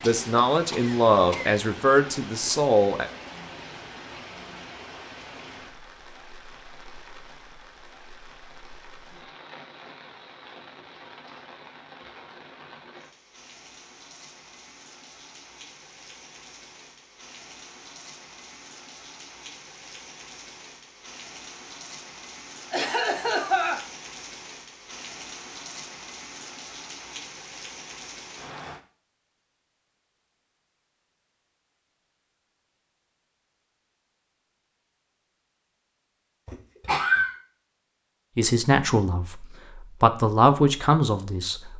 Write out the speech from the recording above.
This knowledge and love, as referred to the soul, is his natural love, but the love which comes of this,